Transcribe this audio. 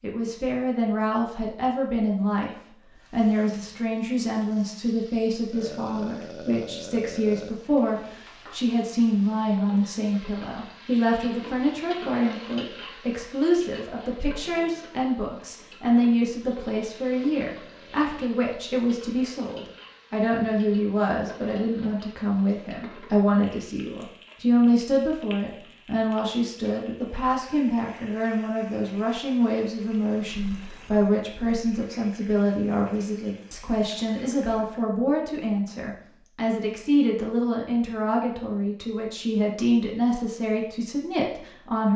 It was fairer than Ralph had ever been in life, and there was a strange resemblance to the face of his father, which, 6 years before, she had seen lying on the same pillow. He left her the furniture of Gardencourt, exclusive of the pictures and books, and the use of the place for a year, after which it was to be sold. I don't know who he was, but I didn't want to come with him. I wanted to see you all. She only stood before it, and while she stood, the past came back to her in one of those rushing waves of emotion by which persons of sensibility are visited. This question Isabel forbore to answer, as it exceeded the little interrogatory to which she had deemed it necessary to submit on